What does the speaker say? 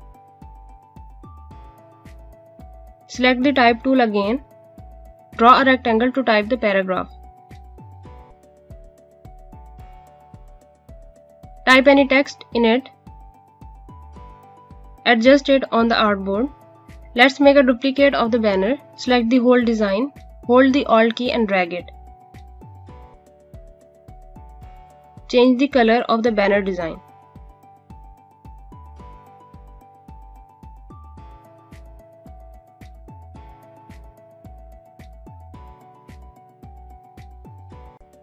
Select the type tool again. Draw a rectangle to type the paragraph. Type any text in it. Adjust it on the artboard. Let's make a duplicate of the banner. Select the whole design. Hold the Alt key and drag it. Change the color of the banner design.